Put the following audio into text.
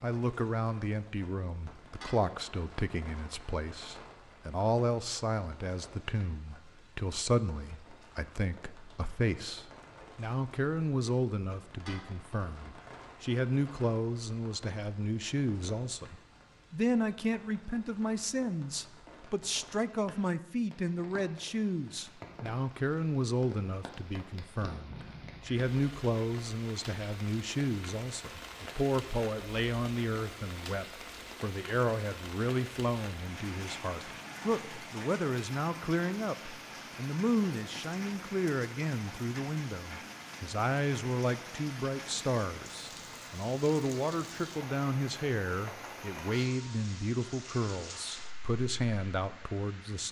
I look around the empty room, the clock still ticking in its place, and all else silent as the tomb, till suddenly, I think, a face. Now Karen was old enough to be confirmed. She had new clothes and was to have new shoes also. Then I can't repent of my sins, but strike off my feet in the red shoes. Now Karen was old enough to be confirmed. She had new clothes and was to have new shoes also. The poor poet lay on the earth and wept, for the arrow had really flown into his heart. Look, the weather is now clearing up, and the moon is shining clear again through the window. His eyes were like two bright stars, and although the water trickled down his hair, it waved in beautiful curls. Put his hand out towards the sun.